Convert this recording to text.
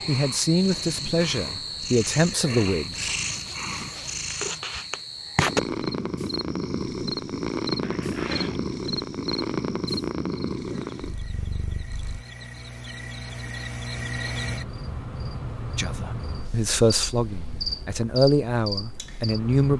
He had seen with displeasure the attempts of the Whigs his first flogging. At an early hour, an innumerable